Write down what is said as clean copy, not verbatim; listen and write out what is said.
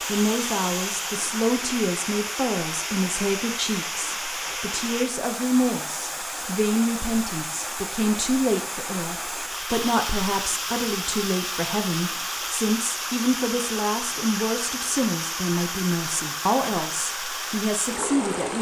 In those hours the slow tears made furrows in his haggard cheeks, the tears of remorse, vain repentance that came too late for earth, but not perhaps utterly too late for heaven, since even for this last and worst of sinners there might be mercy. All else he has succeeded at